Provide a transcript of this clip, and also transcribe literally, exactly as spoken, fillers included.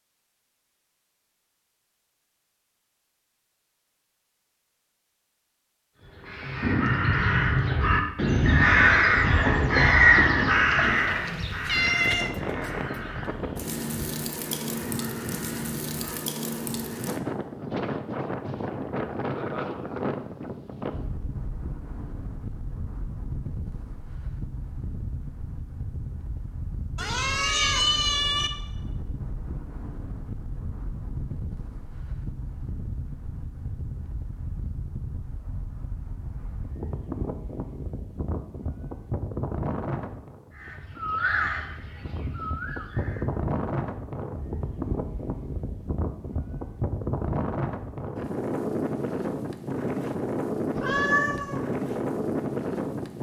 (no speech)